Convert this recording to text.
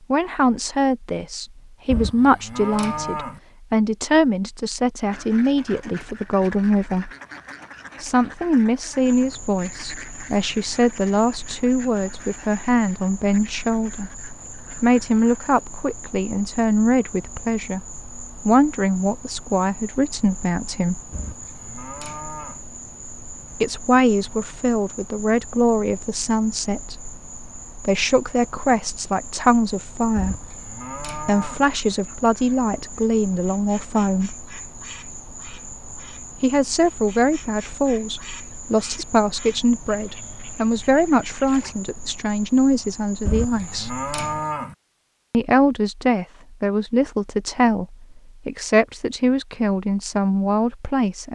When Hans heard this, he was much delighted, and determined to set out immediately for the Golden River. Something in Miss Celia's voice, as she said the last 2 words with her hand on Ben's shoulder, made him look up quickly and turn red with pleasure, wondering what the squire had written about him. Its waves were filled with the red glory of the sunset. They shook their crests like tongues of fire, and flashes of bloody light gleamed along their foam. He had several very bad falls, lost his basket and bread, and was very much frightened at the strange noises under the ice. The elder's death there was little to tell, except that he was killed in some wild place